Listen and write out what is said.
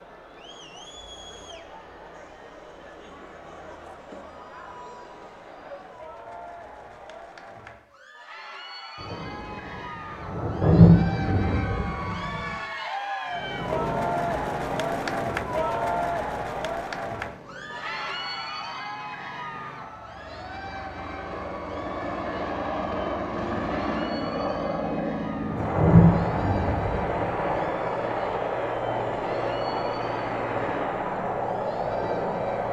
(no speech)